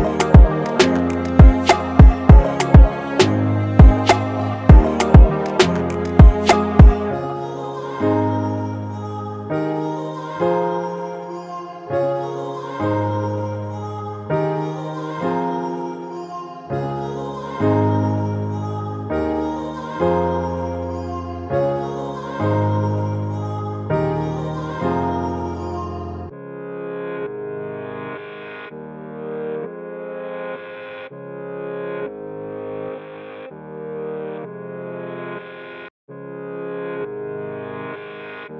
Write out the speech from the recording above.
(no speech)